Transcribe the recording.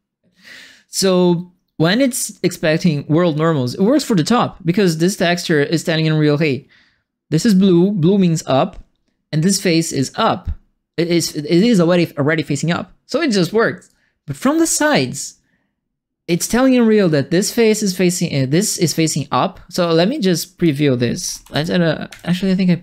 So when it's expecting world normals, it works for the top because this texture is standing in real height. This is blue. Blue means up, and this face is up. It is already facing up, so it just works. But from the sides, it's telling Unreal that this face is facing up. So let me just preview this. Actually, I think I